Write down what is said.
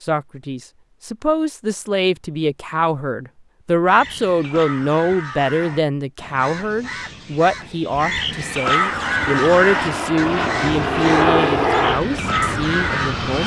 Socrates, suppose the slave to be a cowherd. The rhapsode will know better than the cowherd what he ought to say in order to soothe the infuriated cows, scene of the poem.